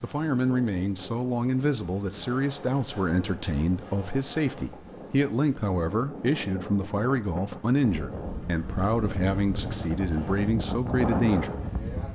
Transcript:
The fireman remained so long invisible that serious doubts were entertained of his safety. He at length, however, issued from the fiery gulf uninjured, and proud of having succeeded in braving so great a danger.